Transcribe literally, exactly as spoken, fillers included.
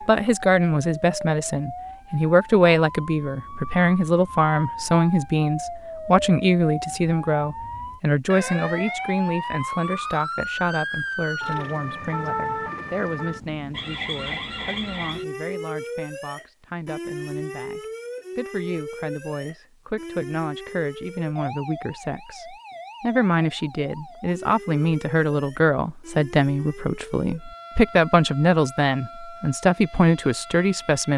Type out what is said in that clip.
But his garden was his best medicine, and he worked away like a beaver, preparing his little farm, sowing his beans, watching eagerly to see them grow, and rejoicing over each green leaf and slender stalk that shot up and flourished in the warm spring weather. There was Miss Nan, to be sure, tugging along a very large bandbox tied up in a linen bag. "Good for you," cried the boys, quick to acknowledge courage even in one of the weaker sex. "Never mind if she did. It is awfully mean to hurt a little girl," said Demi reproachfully. "Pick that bunch of nettles, then," and Stuffy pointed to a sturdy specimen